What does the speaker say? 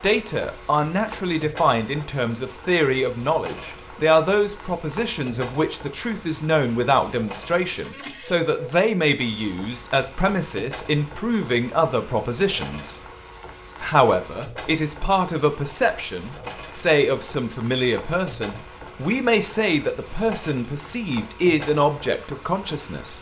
Data are naturally defined in terms of theory of knowledge. They are those propositions of which the truth is known without demonstration, so that they may be used as premises in proving other propositions. However, it is part of a perception, say of some familiar person. We may say that the person perceived is an object of consciousness.